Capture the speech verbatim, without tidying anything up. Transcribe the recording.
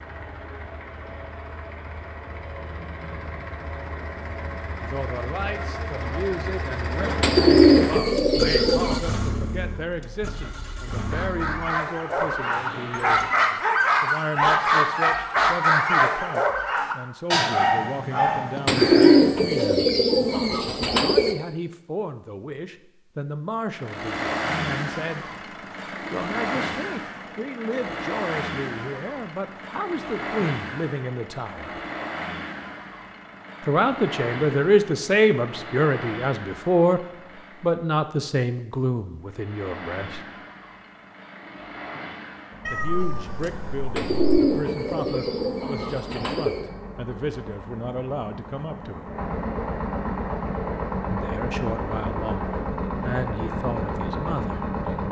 With all the lights, the music, and the they cause us to forget their existence. And the buried ones or prisoners who the wire nets were stretched seven feet apart, and soldiers were walking up and down the street between them. Hardly had he formed the wish, then the marshal began and said, "Your Majesty, we live joyously here, but how is the Queen living in the tower?" Throughout the chamber there is the same obscurity as before, but not the same gloom within your breast. The huge brick building, the prison proper, was just in front, and the visitors were not allowed to come up to it. There a short while longer, and he thought of his mother.